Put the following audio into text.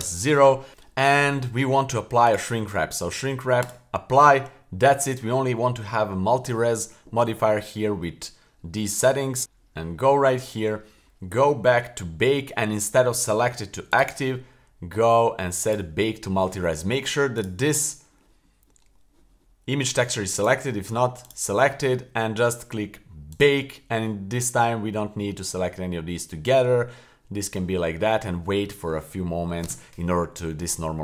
0. And we want to apply a shrink wrap. So shrink wrap, apply, that's it. We only want to have a multi-res modifier here with these settings. And go right here, go back to bake, and instead of select it to active, go and set bake to multi-res. Make sure that this image texture is selected. If not selected, and just click bake, and this time we don't need to select any of these together. This can be like that, and wait for a few moments in order to this normal